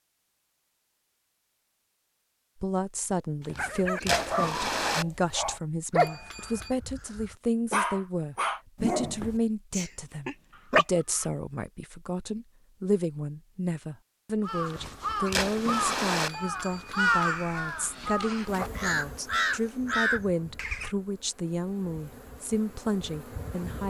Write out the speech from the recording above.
Blood suddenly filled his throat and gushed from his mouth. It was better to leave things as they were, better to remain dead to them. A dead sorrow might be forgotten, living one never. Heavenward, the lowering sky was darkened by wild, scudding black clouds, driven by the wind, through which the young moon seemed plunging and hiding.